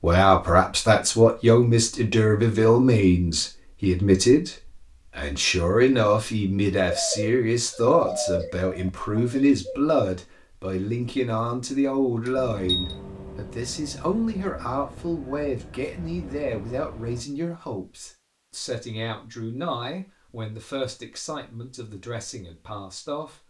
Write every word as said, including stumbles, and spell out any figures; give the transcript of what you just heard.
Well, perhaps that's what young Mister d'Urberville means, he admitted. And sure enough, he mid have serious thoughts about improving his blood by linking on to the old line. But this is only her artful way of getting thee there without raising your hopes. Setting out drew nigh, when the first excitement of the dressing had passed off,